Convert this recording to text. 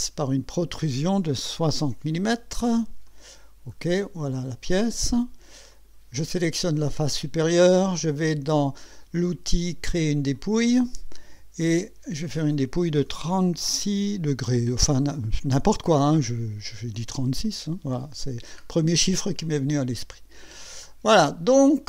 par une protrusion de 60 mm. Ok, voilà la pièce. Je sélectionne la face supérieure, je vais dans l'outil créer une dépouille et je vais faire une dépouille de 36 degrés, enfin n'importe quoi, hein, je dis 36, hein, voilà, c'est le premier chiffre qui m'est venu à l'esprit. Voilà, donc